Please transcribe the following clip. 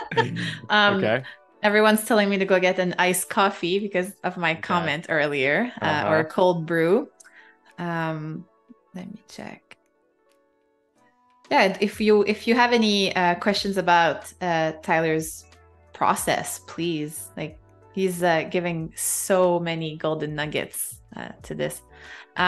Okay. Everyone's telling me to go get an iced coffee because of my comment earlier, or a cold brew. Let me check. Yeah, if you have any questions about Tyler's process, please. Like, he's giving so many golden nuggets to this.